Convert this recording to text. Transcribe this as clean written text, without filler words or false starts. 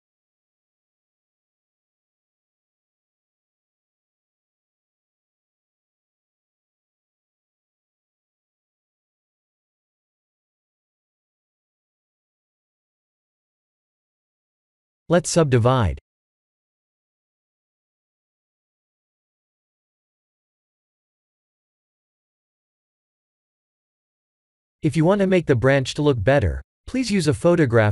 Let's subdivide. If you want to make the branch to look better, please use a photograph